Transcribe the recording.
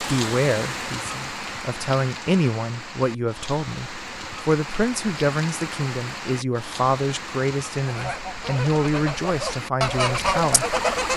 Beware, he said, of telling anyone what you have told me, for the prince who governs the kingdom is your father's greatest enemy, and he will be rejoiced to find you in his power.